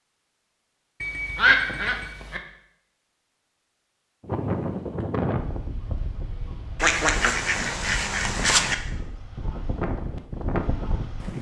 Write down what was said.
(no speech)